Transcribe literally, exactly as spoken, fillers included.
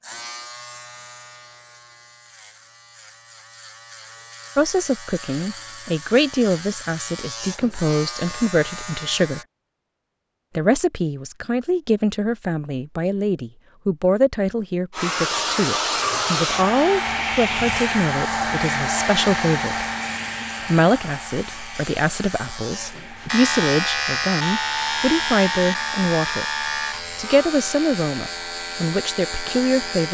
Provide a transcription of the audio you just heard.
Process of cooking, a great deal of this acid is decomposed and converted into sugar. The recipe was kindly given to her family by a lady who bore the title here prefixed to it, and with all who have partaken of it, it is her special favourite. Malic acid, or the acid of apples, mucilage, or gum, woody fibre, and water, together with some aroma, on which their peculiar flavour